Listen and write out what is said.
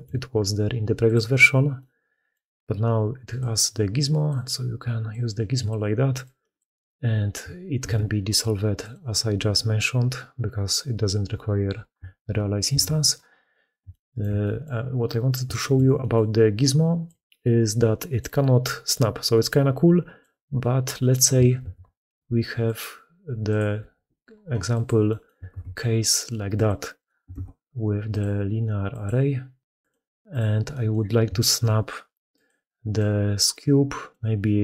It was there in the previous version, but now it has the gizmo, so you can use the gizmo like that, and it can be dissolved as I just mentioned, because it doesn't require a realize instance. What I wanted to show you about the gizmo is that it cannot snap, so it's kind of cool, but let's say we have the example case like that with the linear array, and I would like to snap the cube maybe